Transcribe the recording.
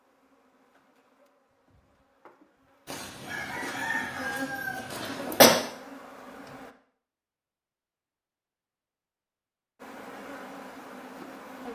(no speech)